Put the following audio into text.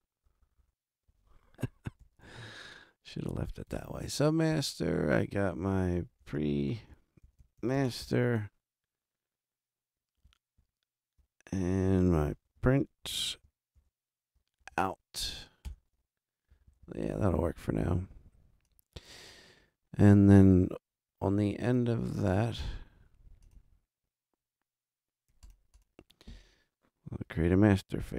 Should have left it that way. Submaster, I got my pre-master and my print out. Yeah, that'll work for now. And then on the end of that, I'll create a master face.